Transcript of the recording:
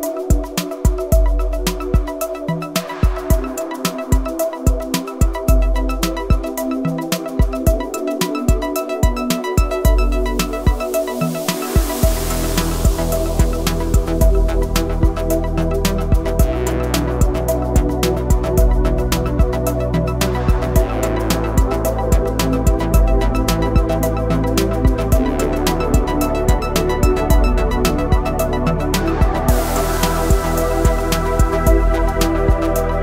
(no speech)